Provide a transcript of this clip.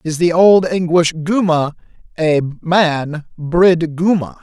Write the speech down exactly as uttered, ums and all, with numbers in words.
is the Old English guma, a man, brid guma.